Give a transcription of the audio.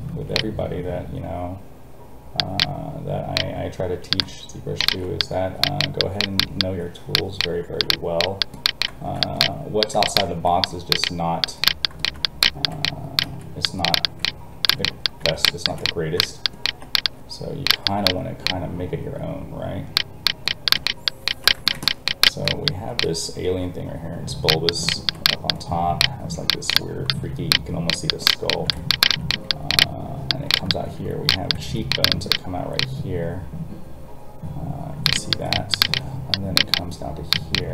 everybody that, you know, that I try to teach ZBrush to is that go ahead and know your tools very, very well. What's outside the box is just not, it's not the best, it's not the greatest. So you kind of want to make it your own, right? So we have this alien thing right here. It's bulbous up on top. It's like this weird, freaky, you can almost see the skull. And it comes out here. We have cheekbones that come out right here. You can see that. And then it comes down to here.